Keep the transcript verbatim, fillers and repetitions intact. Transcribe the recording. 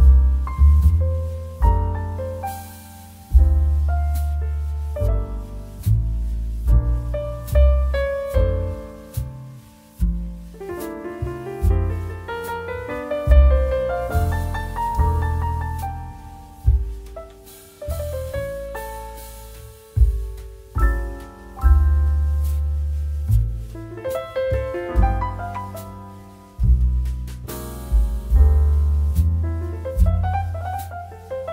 (no speech)